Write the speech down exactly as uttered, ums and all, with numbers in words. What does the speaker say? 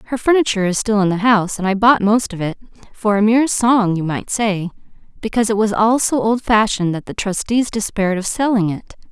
Her furniture is still in the house, and I bought most of it, for a mere song, you might say, because it was all so old-fashioned that the trustees despaired of selling it.